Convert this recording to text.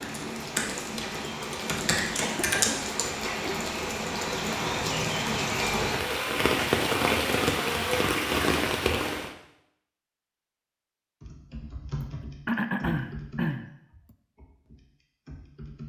(no speech)